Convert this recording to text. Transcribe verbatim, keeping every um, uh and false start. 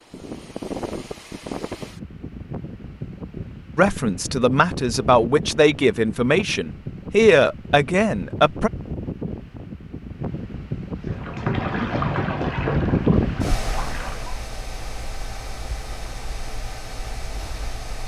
Reference to the matters about which they give information. Here, again, a pre-